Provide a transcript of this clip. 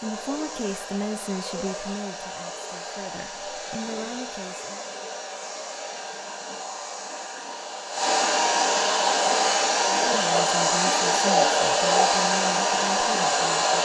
In the former case, the medicine should be permitted to act still further. In the latter case,